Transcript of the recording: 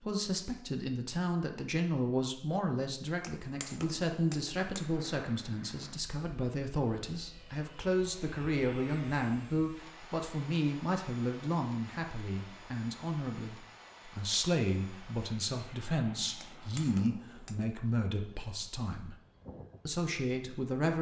It was suspected in the town that the general was more or less directly connected with certain disreputable circumstances discovered by the authorities. I have closed the career of a young man who, but for me, might have lived long and happily and honourably. I slay, but in self-defence, ye make murder pastime. Associate with the Reverend